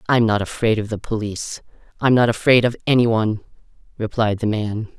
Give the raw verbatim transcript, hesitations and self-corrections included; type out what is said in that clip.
"I'm not afraid of the police. I'm not afraid of anyone," replied the man.